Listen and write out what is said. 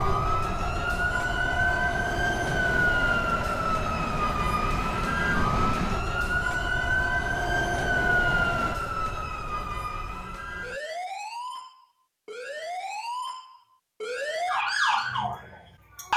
(no speech)